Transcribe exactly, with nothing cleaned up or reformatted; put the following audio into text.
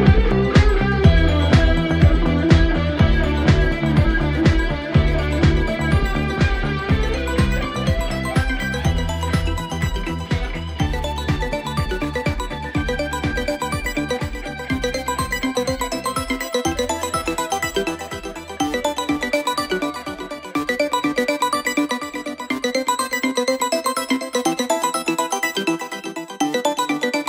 (no speech)